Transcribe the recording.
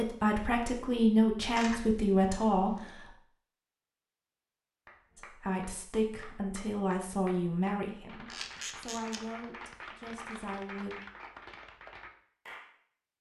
I had practically no chance with you at all. I'd stick until I saw you marry him. So I wrote just as I would